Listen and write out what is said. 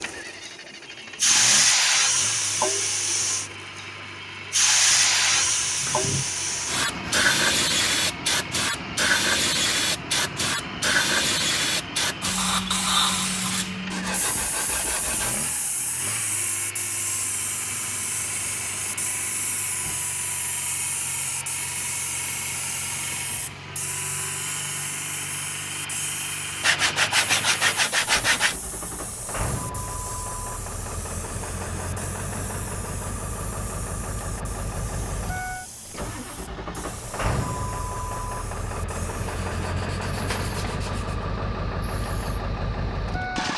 (no speech)